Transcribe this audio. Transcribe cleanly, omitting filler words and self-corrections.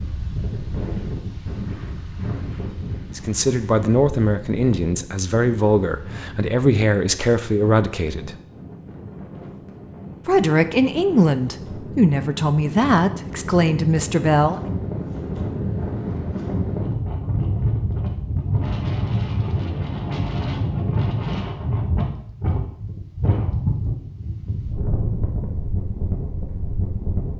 It's considered by the North American Indians as very vulgar, and every hair is carefully eradicated. Frederick in England? You never told me that, exclaimed Mr. Bell.